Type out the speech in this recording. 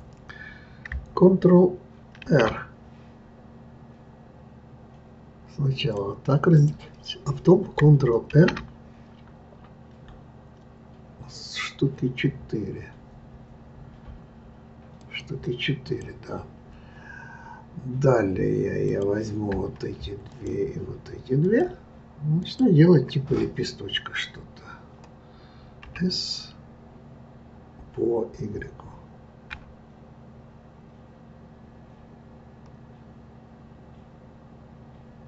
Ctrl-R. Сначала вот так разделить, а потом Ctrl-R. Штуки 4. Штуки 4, да. Далее я возьму вот эти две и вот эти две. Начну делать типа лепесточка что-то. S по Y.